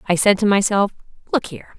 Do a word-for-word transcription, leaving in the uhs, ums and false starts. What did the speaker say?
I said to myself, look here,